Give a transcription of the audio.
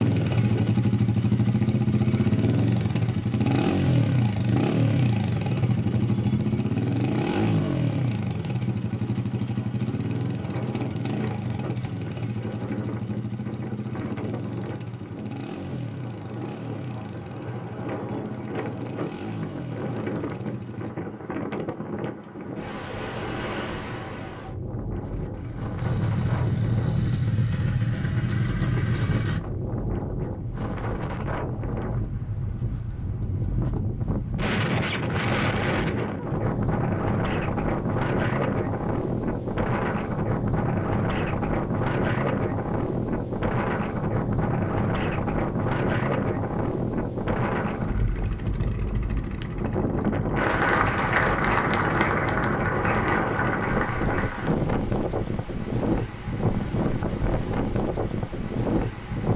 (no speech)